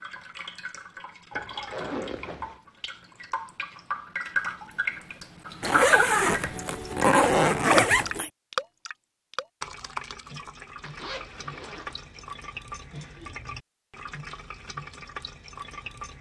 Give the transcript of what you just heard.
(no speech)